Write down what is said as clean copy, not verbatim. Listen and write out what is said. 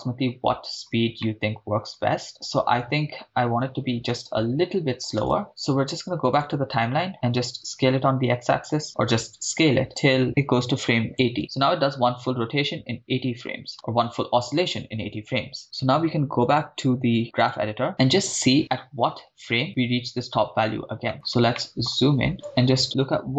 approximately what speed you think works best. So I think I want it to be just a little bit slower. So we're just going to go back to the timeline and just scale it on the x-axis, or just scale it till it goes to frame 80. So now it does one full rotation in 80 frames, or one full oscillation in 80 frames. So now we can go back to the graph editor and just see at what frame we reach this top value again. So let's zoom in and just look at